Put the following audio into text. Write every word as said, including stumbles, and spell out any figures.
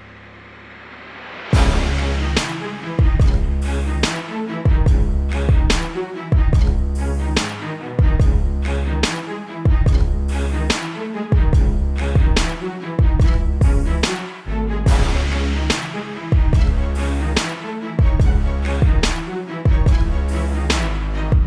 (no speech)